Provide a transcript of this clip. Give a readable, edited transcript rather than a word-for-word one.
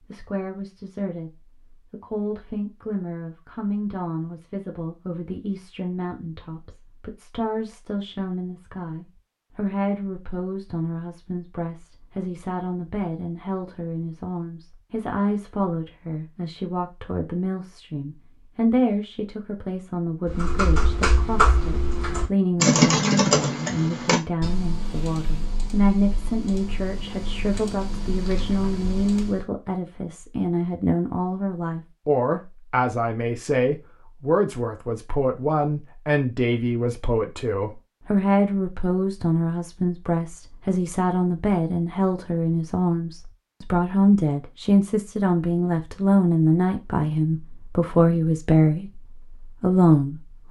The square was deserted. The cold, faint glimmer of coming dawn was visible over the eastern mountain tops, but stars still shone in the sky. Her head reposed on her husband's breast as he sat on the bed and held her in his arms. His eyes followed her as she walked toward the mill stream, and there she took her place on the wooden bridge that crossed it, leaning over the and looking down into the water. The magnificent new church had shriveled up to the original new little edifice Anna had known all her life. Or, as I may say, Wordsworth was poet 1 and Davy was poet 2. Her head reposed on her husband's breast as he sat on the bed and held her in his arms. He was brought home dead. She insisted on being left alone in the night by him before he was buried. Alone